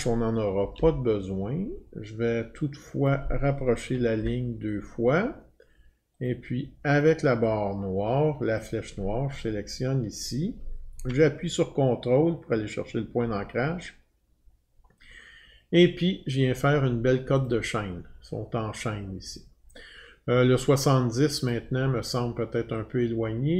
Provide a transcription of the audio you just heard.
On n'en aura pas de besoin. Je vais toutefois rapprocher la ligne 2 fois. Et puis, avec la barre noire, la flèche noire, je sélectionne ici. J'appuie sur CTRL pour aller chercher le point d'ancrage. Et puis, je viens faire une belle cote de chaîne. Ils sont en chaîne ici. Le 70 maintenant me semble peut-être un peu éloigné.